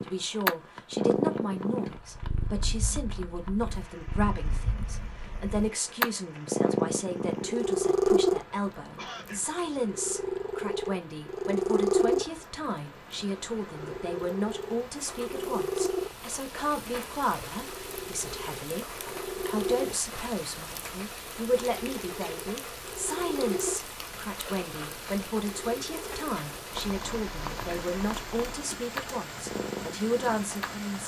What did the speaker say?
To be sure, she did not mind noise, but she simply would not have them grabbing things, and then excusing themselves by saying that Toodles had pushed their elbow. "Silence!" cried Wendy, when for the 20th time she had told them that they were not all to speak at once. "As I can't be Clara," he said heavily. "I don't suppose, Michael, you would let me be baby." "Silence!" cried Wendy, when for the 20th time she had told them that they were not all to speak at once, and he would answer